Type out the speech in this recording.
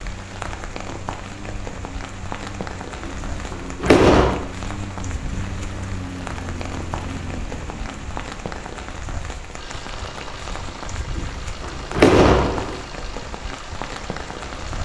(no speech)